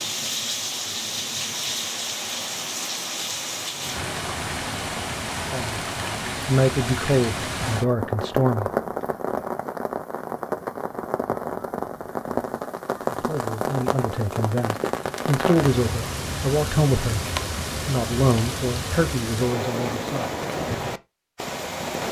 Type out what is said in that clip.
The night would be cold and dark and stormy. The pleasure of any undertaking then. When school was over, I walked home with her. Not alone, for Turkey was always on the other side.